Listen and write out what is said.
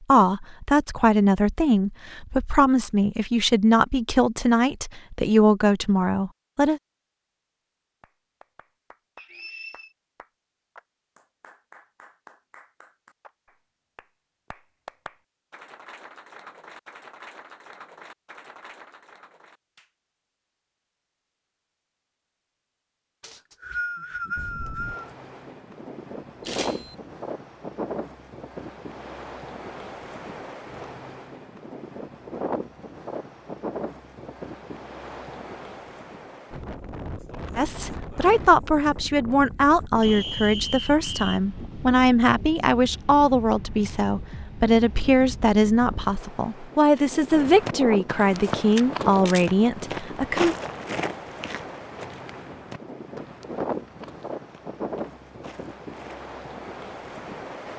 "Ah, that's quite another thing. But promise me, if you should not be killed tonight, that you will go tomorrow. Let us..." Yes, but I thought perhaps you had worn out all your courage the first time. When I am happy, I wish all the world to be so, but it appears that is not possible. "Why, this is a victory!" cried the king, all radiant.